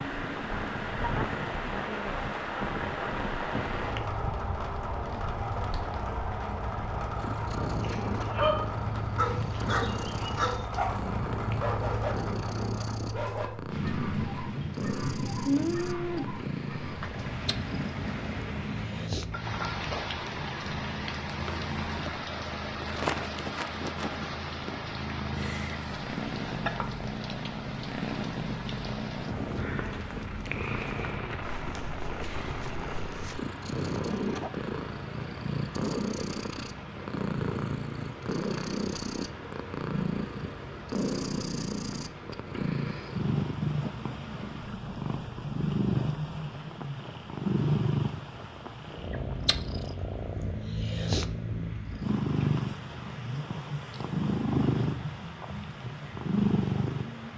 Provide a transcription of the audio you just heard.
(no speech)